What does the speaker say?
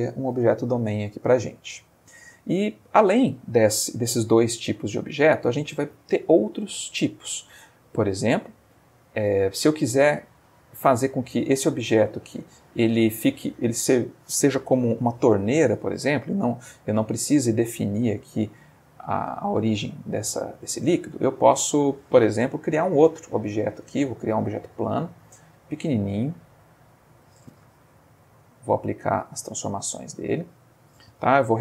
um objeto domain aqui para a gente. E além desses dois tipos de objeto, a gente vai ter outros tipos. Por exemplo, se eu quiser fazer com que esse objeto aqui seja como uma torneira, por exemplo, eu não precise definir aqui a origem desse líquido, eu posso, por exemplo, criar um outro objeto aqui. Vou criar um objeto plano, pequenininho. Vou aplicar as transformações dele. Tá? Eu vou